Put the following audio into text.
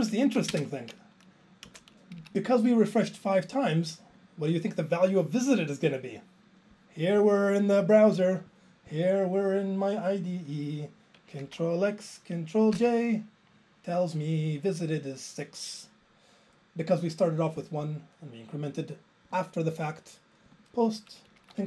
Here's the interesting thing. Because we refreshed 5 times, what do you think the value of visited is going to be? Here we're in the browser. Here we're in my IDE. Control-X, Control-J tells me visited is 6. Because we started off with 1 and we incremented after the fact, post